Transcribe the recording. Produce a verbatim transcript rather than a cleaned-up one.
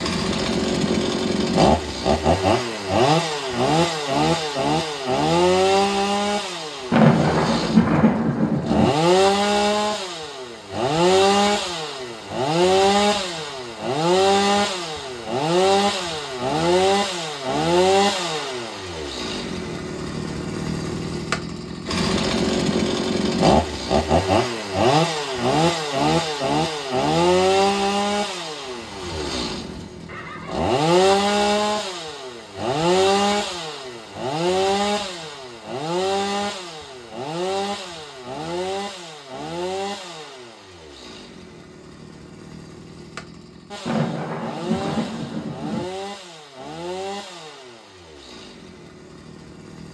(no speech)